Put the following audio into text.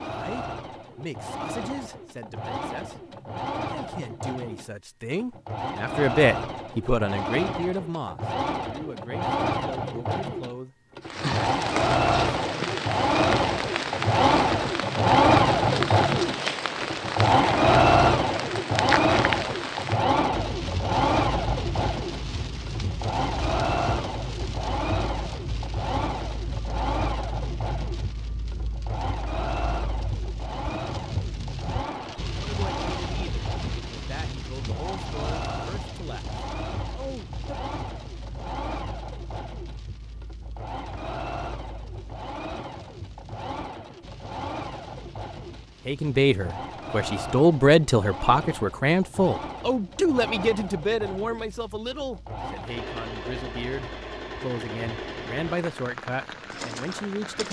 I make sausages? said the princess. I can't do any such thing. After a bit, he put on a great beard of moss, drew a great coat over his clothes, Haken bade her, where she stole bread till her pockets were crammed full. "Oh, do let me get into bed and warm myself a little," said Hakon Grizzlebeard. Clothes again, ran by the shortcut, and when she reached the